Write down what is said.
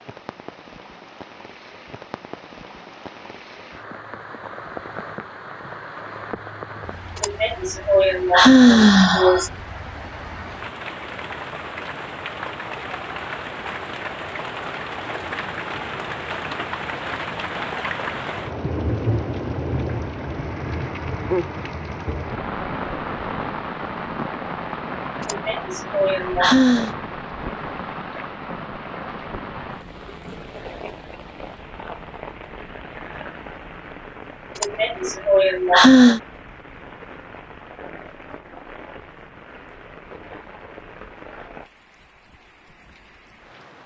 (no speech)